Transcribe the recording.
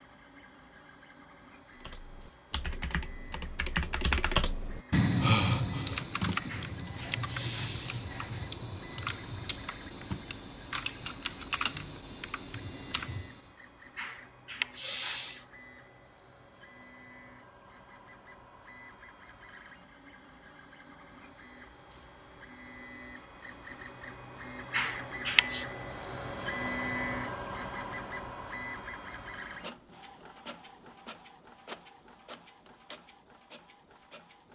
(no speech)